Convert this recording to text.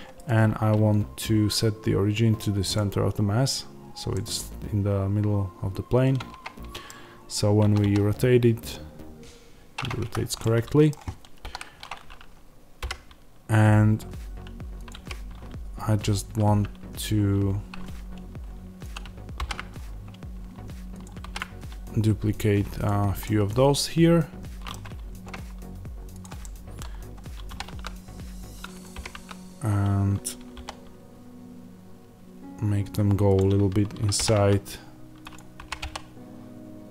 and I want to set the origin to the center of the mass, so it's in the middle of the plane. So when we rotate it, it rotates correctly. And I just want to duplicate a few of those here. And make them go a little bit inside